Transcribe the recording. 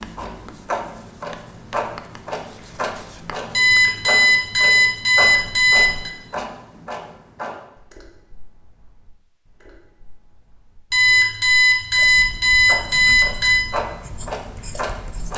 (no speech)